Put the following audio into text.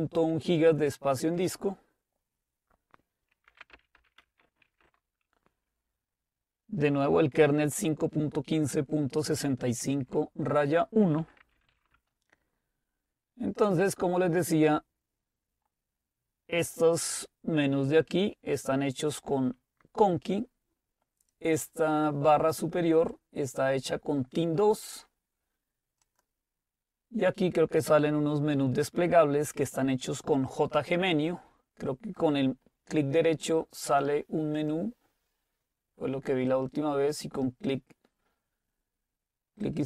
.1 GB de espacio en disco. De nuevo el kernel 5.15.65/1. Entonces, como les decía, estos menús de aquí están hechos con Conky. Esta barra superior está hecha con Team2. Y aquí creo que salen unos menús desplegables que están hechos con JGMenu. Creo que con el clic derecho sale un menú. Fue lo que vi la última vez, y con clic